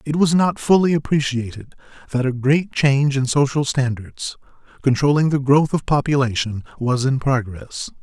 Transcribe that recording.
It was not fully appreciated that a great change in social standards, controlling the growth of population, was in progress.